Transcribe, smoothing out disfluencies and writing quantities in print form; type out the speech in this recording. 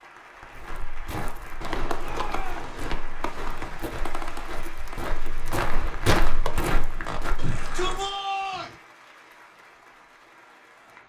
(no speech)